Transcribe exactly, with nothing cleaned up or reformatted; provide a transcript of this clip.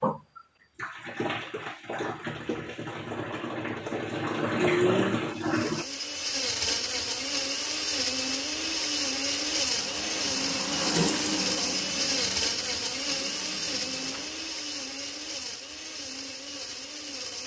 (no speech)